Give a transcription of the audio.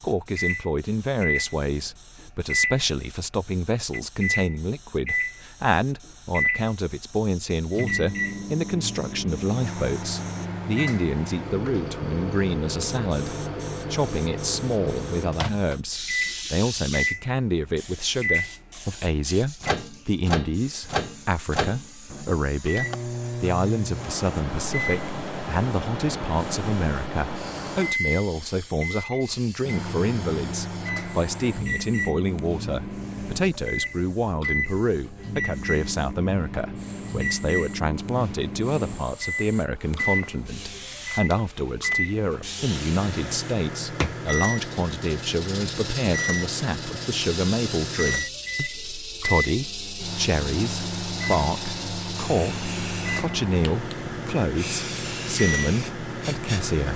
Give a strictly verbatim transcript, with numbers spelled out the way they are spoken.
Cork is employed in various ways, but especially for stopping vessels containing liquid, and, on account of its buoyancy in water, in the construction of lifeboats. The Indians eat the root when green as a salad, chopping it small with other herbs. They also make a candy of it with sugar. Of Asia, the Indies, Africa, Arabia, the islands of the southern Pacific, and the hottest parts of America. Oatmeal also forms a wholesome drink for invalids by steeping it in boiling water. Potatoes grew wild in Peru, a country of South America, whence they were transplanted to other parts of the American continent, and afterwards to Europe. In the United States, a large quantity of sugar is prepared from the sap of the sugar maple tree. Toddy, cherries, bark, cork, cochineal, cloves, cinnamon, and cassia.